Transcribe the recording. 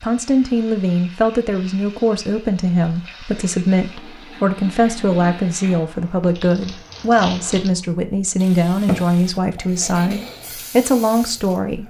Konstantin Levin felt that there was no course open to him but to submit, or to confess to a lack of zeal for the public good. "Well," said Mr. Whitney, sitting down and drawing his wife to his side, "it's a long story.